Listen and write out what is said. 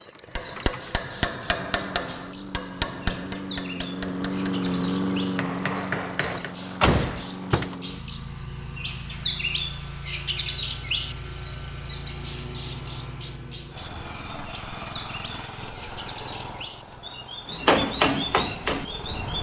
(no speech)